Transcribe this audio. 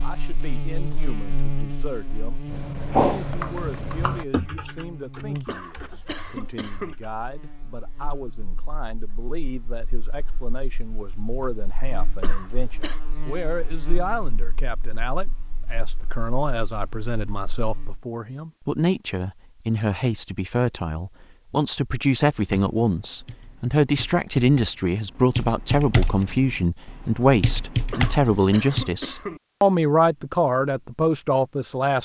I should be inhuman to desert him. Even if he were as guilty as you seem to think he is, continued the guide, but I was inclined to believe that his explanation was more than half an invention. Where is the islander, Captain Alec? Asked the colonel as I presented myself before him. But nature, in her haste to be fertile, wants to produce everything at once, and her distracted industry has brought about terrible confusion and waste and terrible injustice. Saw me write the card at the post office last